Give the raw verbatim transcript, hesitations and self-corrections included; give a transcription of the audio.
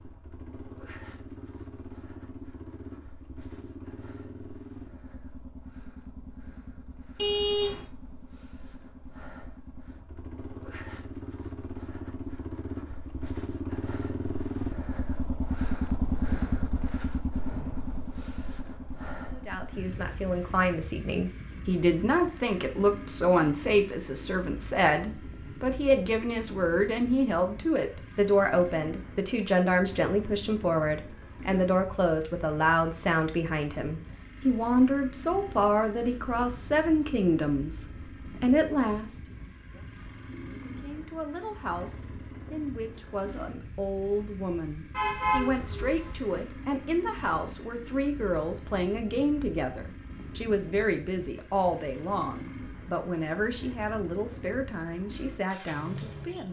He does not feel inclined this evening. He did not think it looked so unsafe as the servant said, but he had given his word and he held to it. The door opened, the two gendarmes gently pushed him forward, and the door closed with a loud sound behind him. He wandered so far that he crossed seven kingdoms, and at last he came to a little house in which was an old woman. He went straight to it, and in the house were three girls playing a game together. She was very busy all day long, but whenever she had a little spare time she sat down to spin.